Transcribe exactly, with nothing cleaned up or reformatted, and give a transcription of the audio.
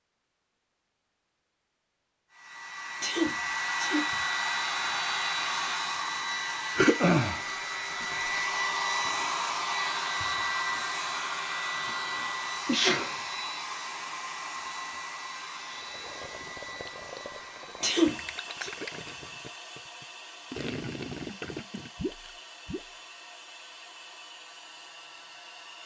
(no speech)